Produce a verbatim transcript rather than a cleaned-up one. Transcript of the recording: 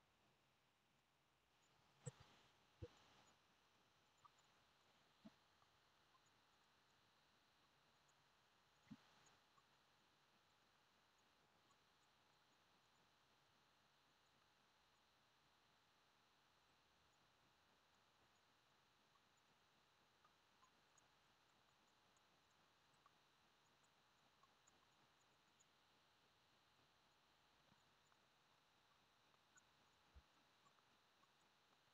(no speech)